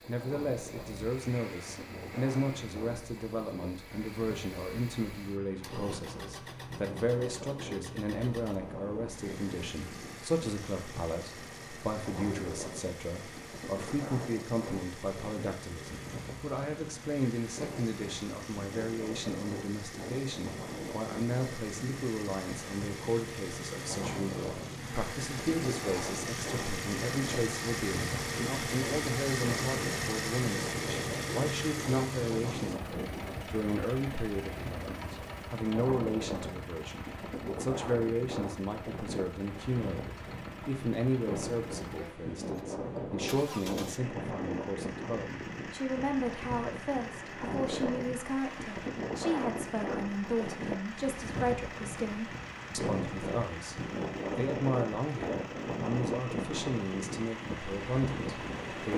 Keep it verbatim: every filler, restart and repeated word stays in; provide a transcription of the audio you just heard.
Nevertheless, it deserves notice, inasmuch as arrested development and diversion are intimately related processes, that various structures in an embryonic or arrested condition, such as a cleft palate, bifid uterus, et cetera, are frequently accompanied by polydactylism. What I have explained in the second edition of my variation on the domestication, why I now place little reliance on the recorded cases of such regrowth. Practice of Gilda's race is extirpating every trace of a beard, and often all the hairs on the body for the woman's fish. Why should not variation occur during an early period of development, having no relation to reversion? But such variations might be preserved and accumulated, if in any way serviceable, for instance, in shortening and simplifying the course of development. She remembered how at first, before she knew his character, she had spoken and thought of him just as Frederick was doing. Responded with ours. They admire long hair and use artificial means to make it more abundant. They